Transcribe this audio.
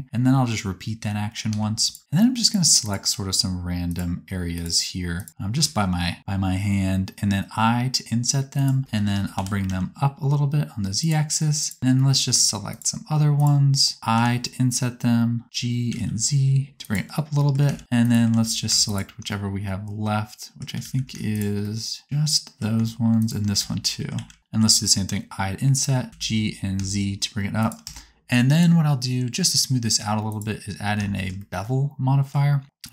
and then I'll just repeat that action once. And then I'm just going to select sort of some random areas here, just by my hand, and then I to inset them, and then I'll bring them up a little bit on the Z-axis. And then let's just select some other ones, I to inset them, G and Z to bring it up a little bit, and then let's just select whichever we have left, which I think is just those ones and this one too. And let's do the same thing, I to inset, G and Z to bring it up. And then what I'll do just to smooth this out a little bit is add in a bevel modifier.